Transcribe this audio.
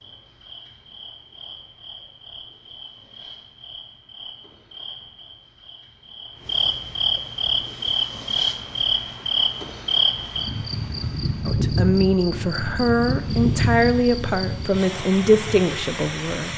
A meaning for her entirely apart from its indistinguishable word.